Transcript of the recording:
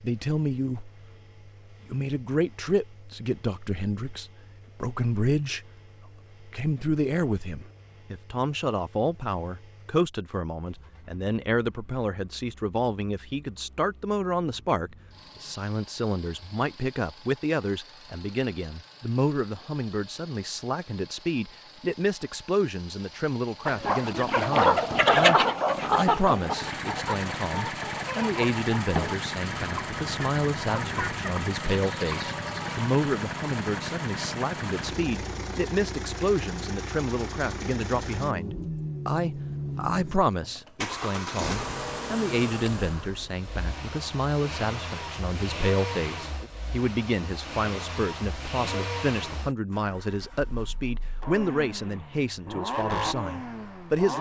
They tell me you made a great trip to get Dr. Hendricks. Broken Bridge. Came through the air with him." If Tom shut off all power, coasted for a moment, and then ere the propeller had ceased revolving, if he could start the motor on the Spark, the silent cylinders might pick up with the others and begin again. The motor of the Hummingbird suddenly slackened its speed. It missed explosions, and the trim little craft began to drop behind. I promise," exclaimed Tom, and the aged inventor sank back with a smile of satisfaction on his pale face. The motor of the Hummingbird suddenly slackened its speed. It missed explosions, and the trim little craft began to drop behind. I promise," exclaimed Tom, and the aged inventor sank back with a smile of satisfaction on his pale face. He would begin his final spurt, and if possible finish the 100 miles at his utmost speed, win the race, and then hasten to his father's side. But his